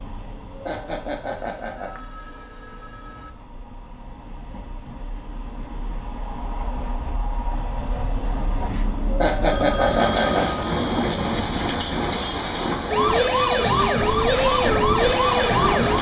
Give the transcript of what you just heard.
(no speech)